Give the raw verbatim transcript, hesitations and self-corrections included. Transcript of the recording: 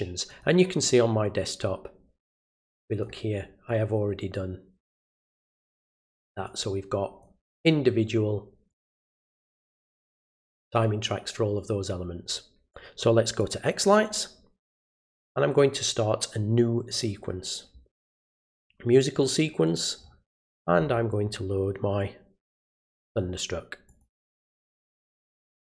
And you can see on my desktop, we look here, I have already done that. So we've got individual timing tracks for all of those elements. So let's go to X Lights, and I'm going to start a new sequence, musical sequence, and I'm going to load my Thunderstruck.